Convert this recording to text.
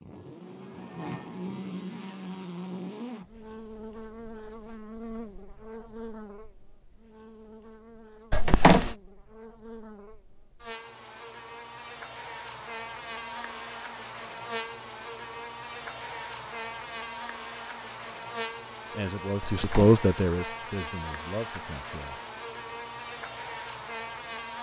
As it was to suppose that there is wisdom as love for Castiel.